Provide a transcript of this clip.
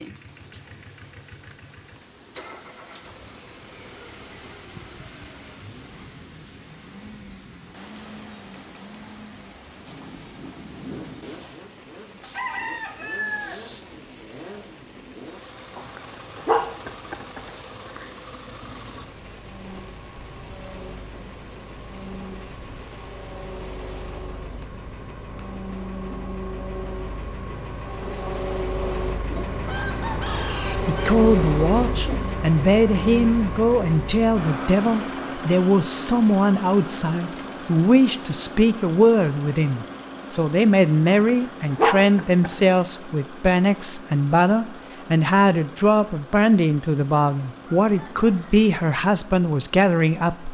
He called the watch and bade him go and tell the devil there was someone outside who wished to speak a word with him. So they made merry and crammed themselves with bannocks and butter, and had a drop of brandy into the bargain. What it could be her husband was gathering up